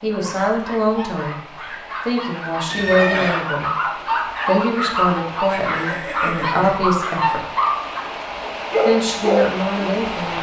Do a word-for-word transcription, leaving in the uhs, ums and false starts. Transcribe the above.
He was silent a long time, thinking while she waited angrily. Then he responded quietly with an obvious effort. Then she did not mind anything